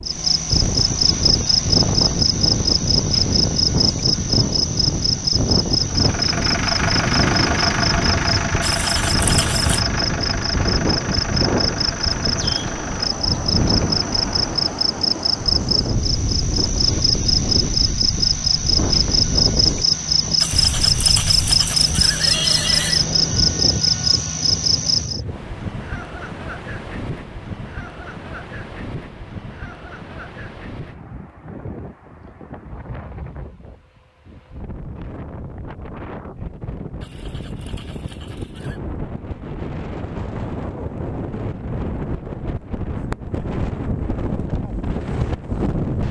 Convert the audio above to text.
(no speech)